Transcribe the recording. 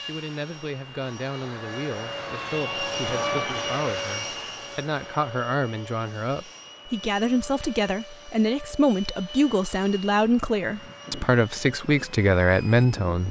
She would inevitably have gone down under the wheel if Philip, who had swiftly followed her, had not caught her arm and drawn her up. He gathered himself together, and the next moment a bugle sounded loud and clear. Part of 6 weeks together at Mentone.